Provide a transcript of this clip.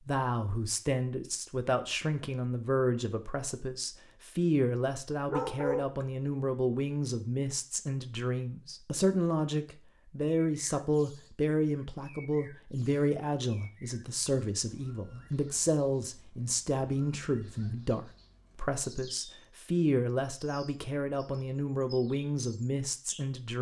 Thou who standest without shrinking on the verge of a precipice, fear lest thou be carried up on the innumerable wings of mists and dreams. A certain logic, very supple, very implacable, and very agile, is at the service of evil, and excels in stabbing truth in the dark. Precipice, fear lest thou be carried up on the innumerable wings of mists and dreams.